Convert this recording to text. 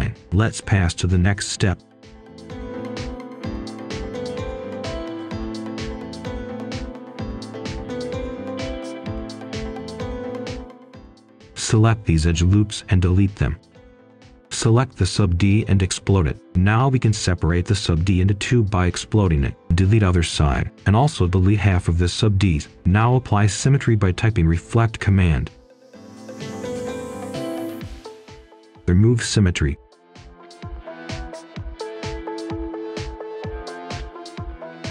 Let's pass to the next step. Select these edge loops and delete them. Select the sub D and explode it. Now we can separate the sub D into two by exploding it. Delete other side, and also delete half of the sub Ds. Now apply symmetry by typing reflect command. Remove symmetry.